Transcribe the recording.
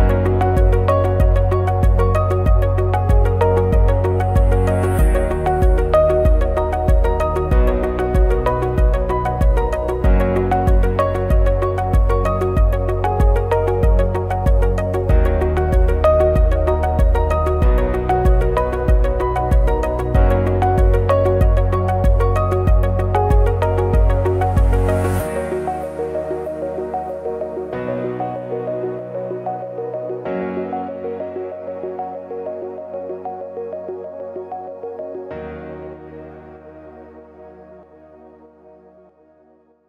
(no speech)